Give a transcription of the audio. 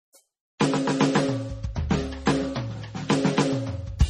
(no speech)